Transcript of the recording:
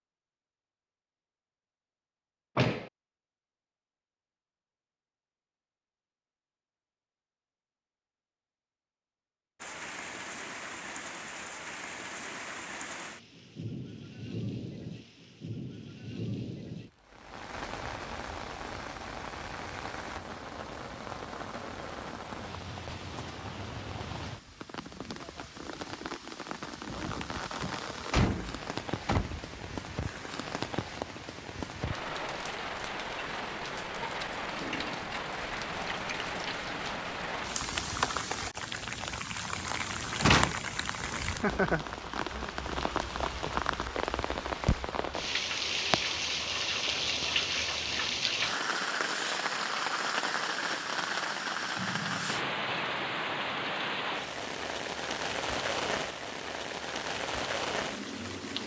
(no speech)